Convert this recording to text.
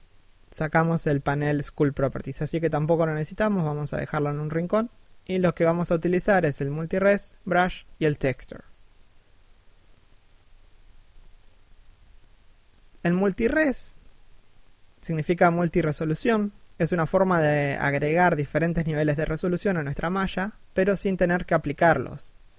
sacamos el panel School Properties, así que tampoco lo necesitamos, vamos a dejarlo en un rincón. Y lo que vamos a utilizar es el Multi-Res, Brush y el Texture. El Multi-Res significa multiresolución, es una forma de agregar diferentes niveles de resolución a nuestra malla, pero sin tener que aplicarlos.